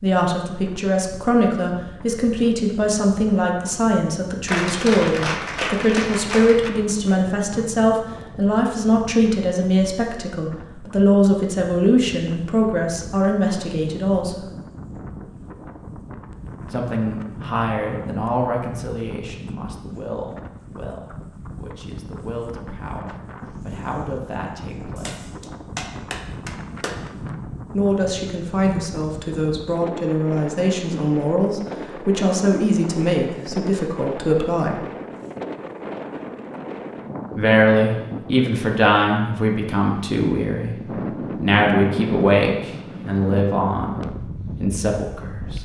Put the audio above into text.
The art of the picturesque chronicler is completed by something like the science of the true historian. The critical spirit begins to manifest itself, and life is not treated as a mere spectacle, but the laws of its evolution and progress are investigated also. Something higher than all reconciliation must the will, which is the will to power. But how does that take place? Nor does she confine herself to those broad generalizations on morals, which are so easy to make, so difficult to apply. Verily, even for dying, if we become too weary, now do we keep awake and live on in sepulchre.